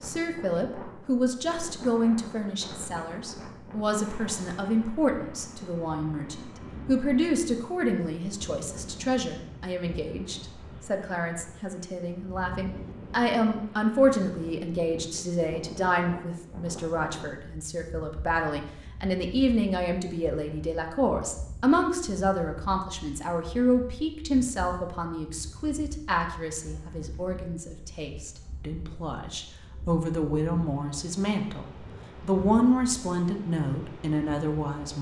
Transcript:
Sir Philip, who was just going to furnish his cellars, was a person of importance to the wine merchant, who produced accordingly his choicest treasure. "I am engaged," said Clarence, hesitating and laughing. "I am unfortunately engaged today to dine with Mr. Rochford and Sir Philip Baddely, and in the evening I am to be at Lady Delacour's." Amongst his other accomplishments, our hero piqued himself upon the exquisite accuracy of his organs of taste. Did plush over the Widow Morris's mantle, the one resplendent note in an otherwise